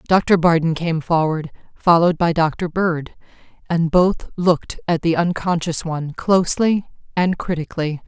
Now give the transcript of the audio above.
Dr. Barden came forward, followed by Dr. Bird, and both looked at the unconscious one closely and critically.